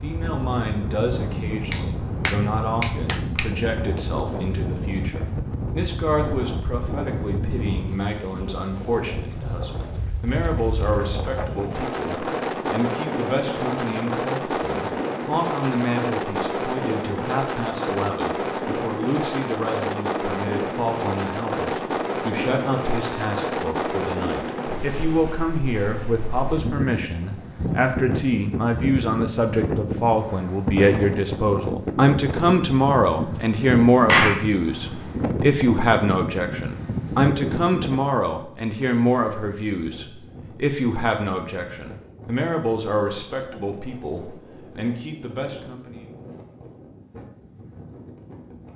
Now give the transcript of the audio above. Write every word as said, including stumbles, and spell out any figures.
The female mind does occasionally, though not often, project itself into the future. Miss Garth was prophetically pitying Magdalen's unfortunate husband. The Marrables are respectable people, and keep the best company in court. The clock on the mantelpiece pointed to half-past eleven before Lucy the Resolute permitted Falkland the helpless to shut up his task-book for the night. If you will come here, with Papa's permission, after tea, my views on the subject of Falkland will be at your disposal. I'm to come tomorrow and hear more of her views, if you have no objection. I'm to come tomorrow and hear more of her views, if you have no objection. The Marrables are respectable people, and keep the best company.